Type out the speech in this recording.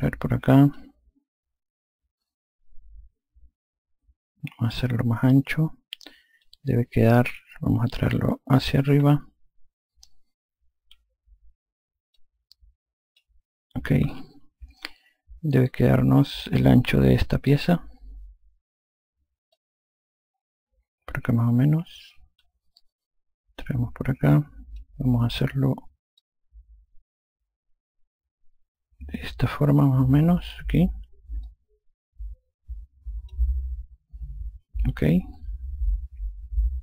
ver por acá. Vamos a hacerlo más ancho. Debe quedar, vamos a traerlo hacia arriba. Ok. Debe quedarnos el ancho de esta pieza. Por acá más o menos. Traemos por acá. Vamos a hacerlo de esta forma más o menos. Aquí. Ok.